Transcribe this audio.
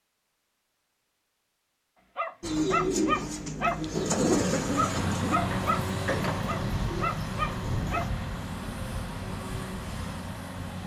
(no speech)